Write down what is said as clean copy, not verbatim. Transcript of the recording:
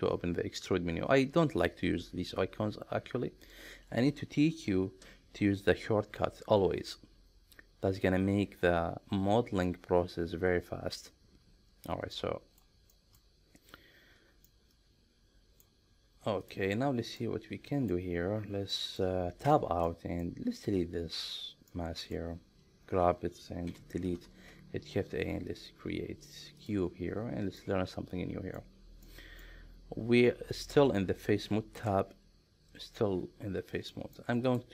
to open the extrude menu. I don't like to use these icons actually. I need to teach you to use the shortcuts always. That's gonna make the modeling process very fast. Alright, so okay, now let's see what we can do here. Let's tab out and let's delete this mass here. Grab it and delete. Hit Shift A and let's create cube here and let's learn something new here. We're still in the face mode tab, still in the face mode. I'm going